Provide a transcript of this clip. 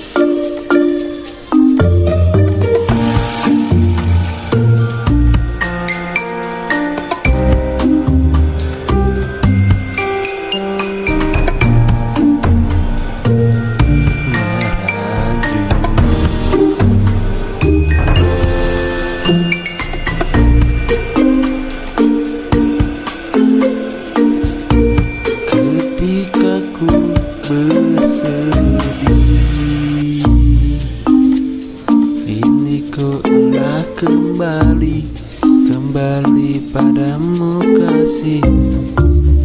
Kembali padamu kasih.